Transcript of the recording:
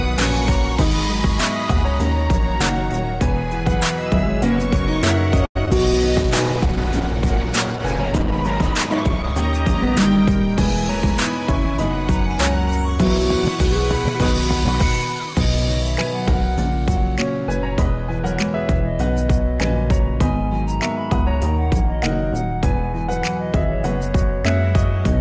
(no speech)